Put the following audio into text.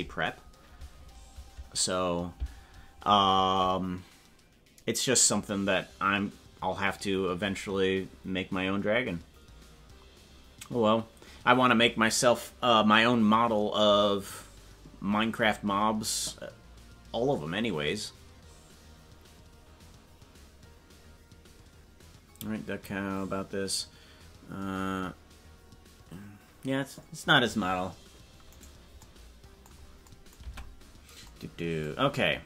prep. So, it's just something that I'll have to eventually make my own dragon. Well, I want to make myself my own model of Minecraft mobs, all of them anyways. Alright, duck cow about this. Yeah, it's not his model. Okay.